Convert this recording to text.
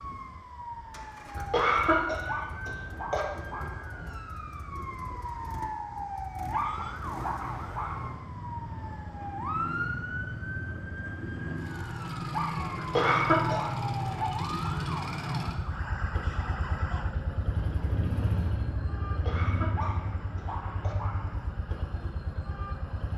(no speech)